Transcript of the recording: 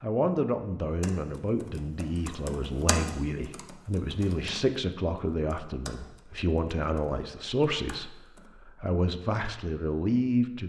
I wandered up and down and about Dundee till I was leg weary, and it was nearly 6 o'clock of the afternoon. If you want to analyse the sources, I was vastly relieved to